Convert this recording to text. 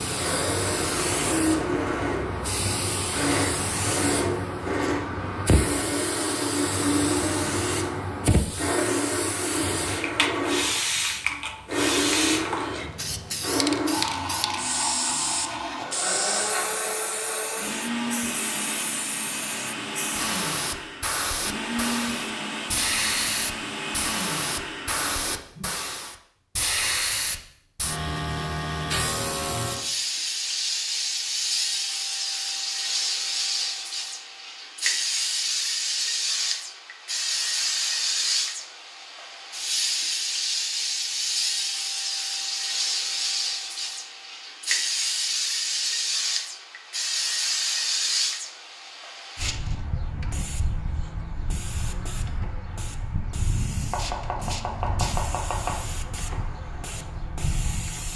(no speech)